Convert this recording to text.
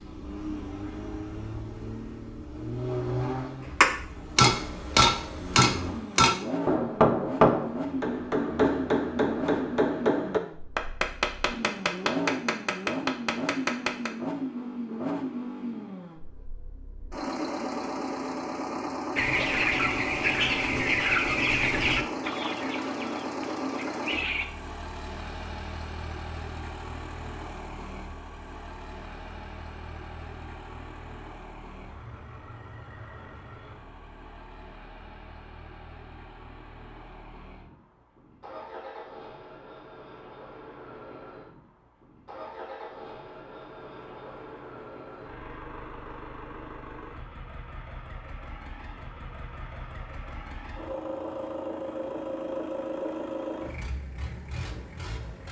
(no speech)